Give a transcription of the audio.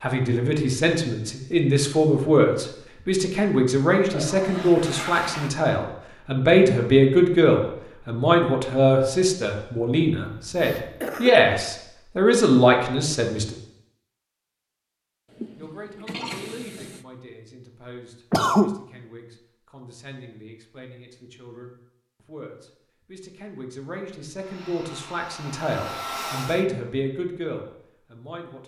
Having delivered his sentiments in this form of words, Mr. Kenwigs arranged his second daughter's flaxen tail, and bade her be a good girl, and mind what her sister, Morlena, said. Yes, there is a likeness, said Mr. Your great uncle will leave it, my dears, interposed Mr. Kenwigs, condescendingly explaining it to the children of words. Mr. Kenwigs arranged his second daughter's flaxen tail, and bade her be a good girl, and mind what